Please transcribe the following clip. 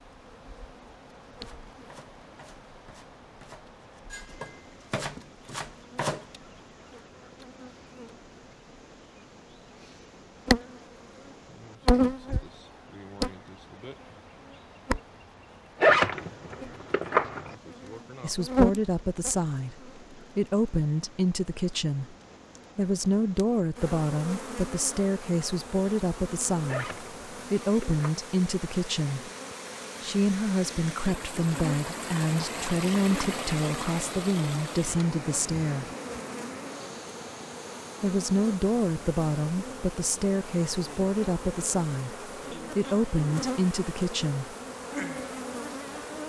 This was boarded up at the side. It opened into the kitchen. There was no door at the bottom, but the staircase was boarded up at the side. It opened into the kitchen. She and her husband crept from bed and, treading on tiptoe across the room, descended the stair. There was no door at the bottom, but the staircase was boarded up at the side. It opened into the kitchen.